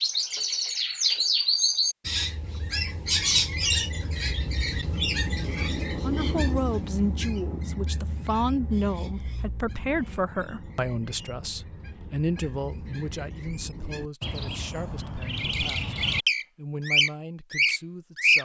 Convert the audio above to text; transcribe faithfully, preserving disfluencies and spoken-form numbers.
Wonderful robes and jewels which the fond gnome had prepared for her. My own distress, an interval in which I even supposed that its sharpest pangs were past, and when my mind could soothe itself